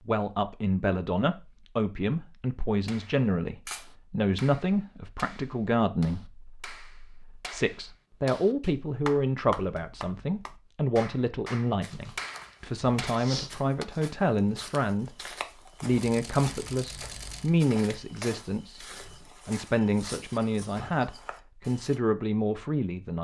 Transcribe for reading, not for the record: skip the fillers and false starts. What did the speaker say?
well up in belladonna, opium and poisons generally. Knows nothing of practical gardening. 6. They are all people who are in trouble about something and want a little enlightening. For some time at a private hotel in the Strand, leading a comfortless, meaningless existence, and spending such money as I had considerably more freely than